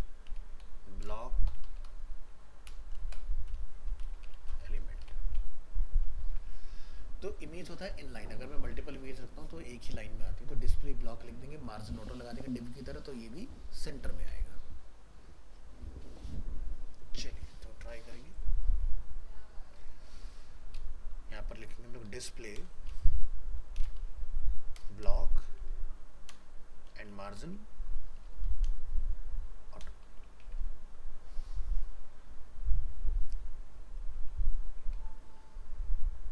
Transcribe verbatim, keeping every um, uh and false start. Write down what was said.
block element. तो image होता है इनलाइन, अगर मैं मल्टीपल इमेज रखता हूँ तो एक ही लाइन में आती है, तो डिस्प्ले ब्लॉक लिख देंगे, मार्जिन ऑटो लगा देंगे डिव की तरह, तो ये भी सेंटर में आएगा। चलिए तो ट्राई करेंगे, यहाँ पर लिखेंगे हम लोग display block and margin auto.